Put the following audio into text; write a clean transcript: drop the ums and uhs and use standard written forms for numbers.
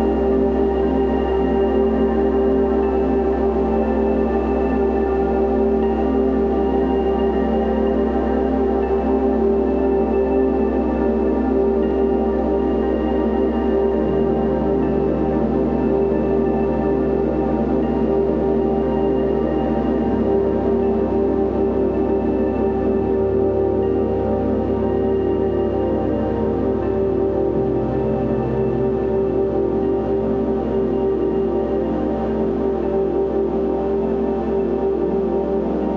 (no speech)